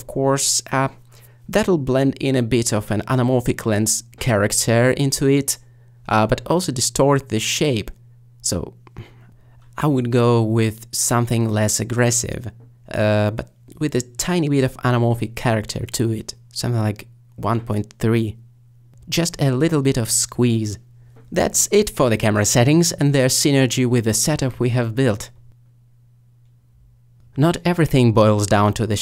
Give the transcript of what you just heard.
Of course, that'll blend in a bit of an anamorphic lens character into it, but also distort the shape. So I would go with something less aggressive, but with a tiny bit of anamorphic character to it, something like 1.3. Just a little bit of squeeze. That's it for the camera settings and their synergy with the setup we have built. Not everything boils down to the